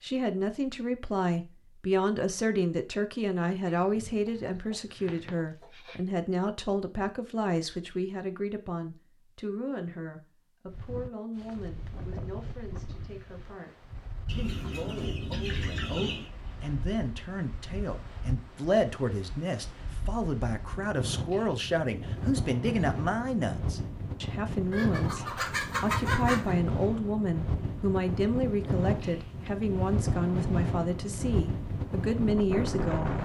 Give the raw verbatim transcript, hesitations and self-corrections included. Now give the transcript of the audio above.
She had nothing to reply, beyond asserting that Turkey and I had always hated and persecuted her, and had now told a pack of lies which we had agreed upon, to ruin her, a poor lone woman with no friends to take her part. She rolled over and over, and then turned tail and fled toward his nest, followed by a crowd of squirrels shouting, "Who's been digging up my nuts?" Half in ruins, occupied by an old woman whom I dimly recollected having once gone with my father to see, a good many years ago.